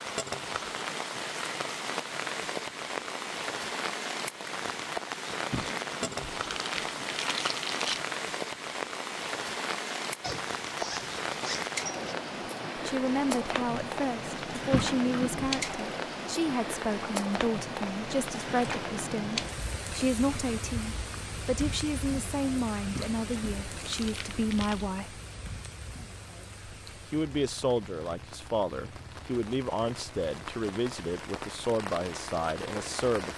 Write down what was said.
She remembered how at first, before she knew his character, she had spoken and thought of him just as Frederick was doing. She is not 18, but if she is in the same mind another year, she is to be my wife. He would be a soldier like his father. He would leave Arnstead to revisit it with the sword by his side and a Serb